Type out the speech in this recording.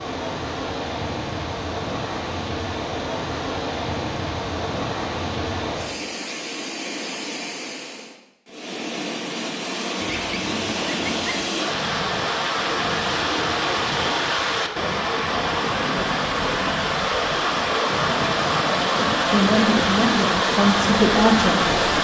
The number connected has come to the object.